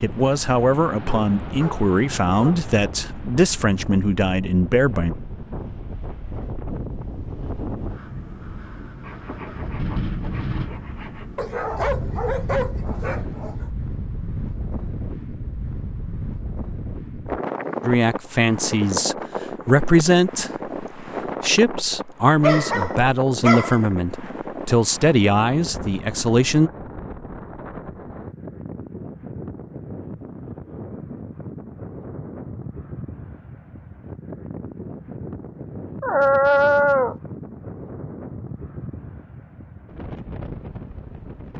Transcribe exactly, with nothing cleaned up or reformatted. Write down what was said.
It was, however, upon inquiry found that this Frenchman who died in Berbein fancies represent ships, armies, battles in the firmament, till steady eyes the exhalation